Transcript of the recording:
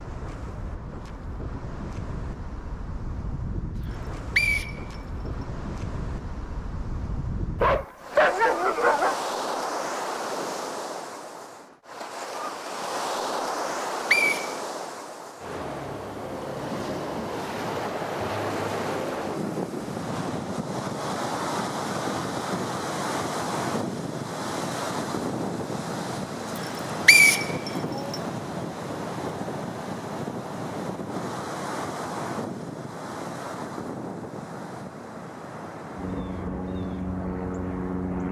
(no speech)